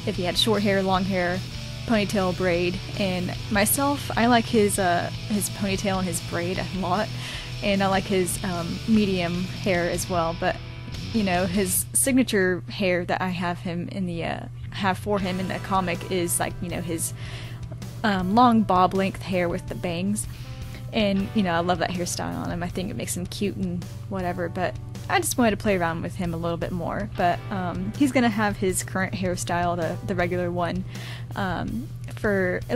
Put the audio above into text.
if he had short hair, long hair, ponytail, braid. And myself, I like his ponytail and his braid a lot, and I like his medium hair as well. But you know, his signature hair that I have him in the have for him in the comic is like, you know, his long bob length hair with the bangs. And, you know, I love that hairstyle on him. I think it makes him cute and whatever, but I just wanted to play around with him a little bit more. But he's going to have his current hairstyle, the regular one, for